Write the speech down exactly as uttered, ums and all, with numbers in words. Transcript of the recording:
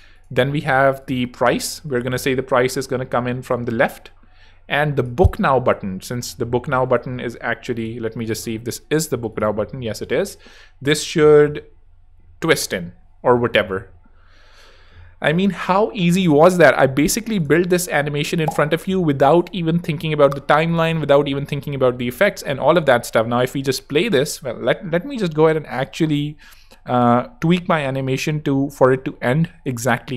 Then we have the price. We're going to say the price is going to come in from the left. And the Book Now button, since the Book Now button is actually, let me just see if this is the Book Now button. Yes, it is. This should twist in or whatever. I mean, how easy was that? I basically built this animation in front of you without even thinking about the timeline, without even thinking about the effects and all of that stuff. Now, if we just play this, well, let, let me just go ahead and actually uh, tweak my animation to for it to end exactly